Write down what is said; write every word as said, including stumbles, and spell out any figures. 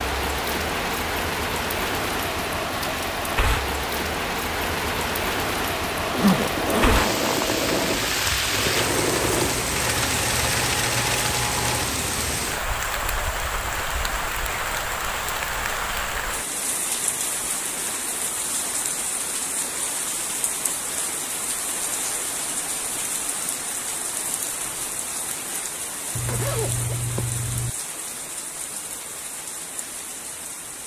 (no speech)